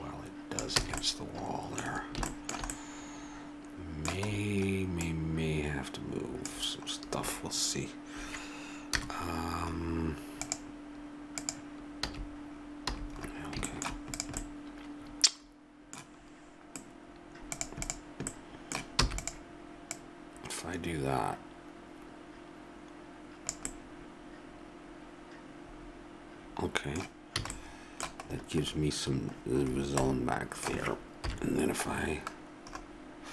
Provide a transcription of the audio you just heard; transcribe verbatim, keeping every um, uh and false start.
Well, it does against the wall there. May, may, may have to move some stuff. We'll see. Um, okay. If I do that, okay, that gives me some zone back there. And then if I